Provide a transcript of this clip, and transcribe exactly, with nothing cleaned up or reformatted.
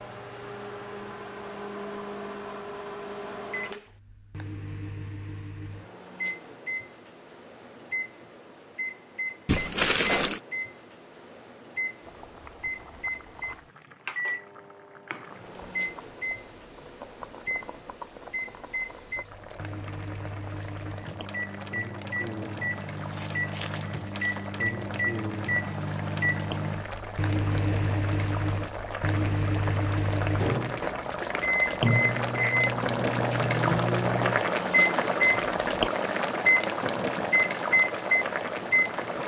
(no speech)